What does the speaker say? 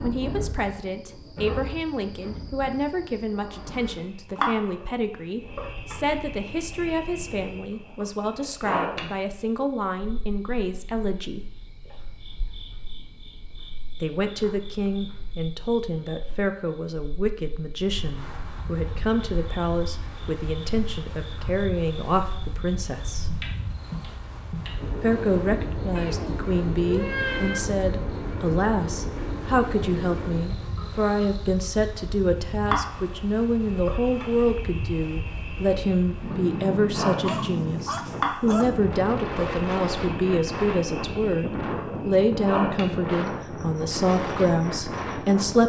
When he was president, Abraham Lincoln, who had never given much attention to the family pedigree, said that the history of his family was well described by a single line in Gray's Elegy. They went to the king and told him that Ferko was a wicked magician who had come to the palace with the intention of carrying off the princess. Ferko recognized the queen bee and said, "Alas, how could you help me? For I have been set to do a task which no one in the whole world could do, let him be ever such a genius," who never doubted that the mouse would be as good as its word, lay down comforted on the soft grass and slept